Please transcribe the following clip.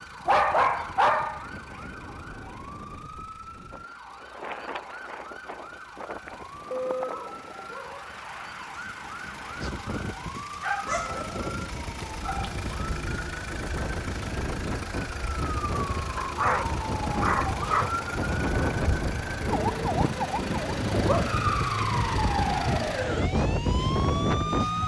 (no speech)